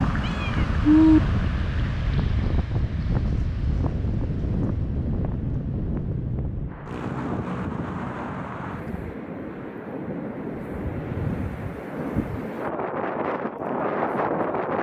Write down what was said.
(no speech)